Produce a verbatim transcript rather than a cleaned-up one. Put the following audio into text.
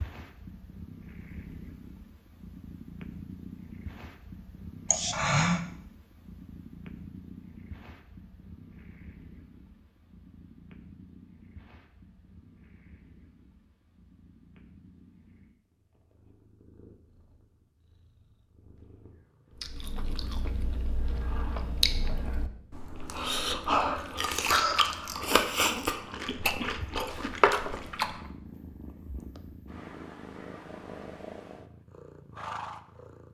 (no speech)